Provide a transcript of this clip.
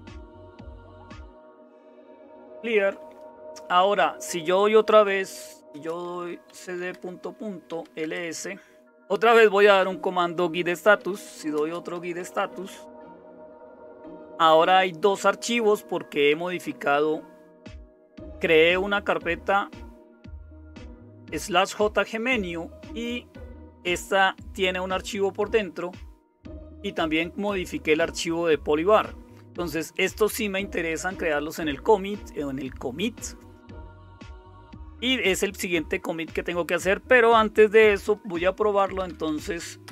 Clear. Ahora, si yo doy otra vez, yo doy cd.ls, otra vez voy a dar un comando get status. Si doy otro get status, ahora hay dos archivos porque he modificado. Creé una carpeta /jgmenu y esta tiene un archivo por dentro y también modifiqué el archivo de polybar. Entonces estos sí me interesan crearlos en el commit y es el siguiente commit que tengo que hacer, pero antes de eso voy a probarlo. Entonces